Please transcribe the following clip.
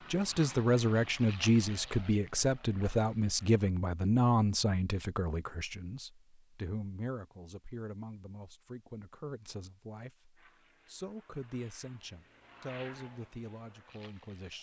Just as the resurrection of Jesus could be accepted without misgiving by the non-scientific early Christians, to whom miracles appeared among the most frequent occurrences of life, so could the Ascension, tells of the Theological Inquisition.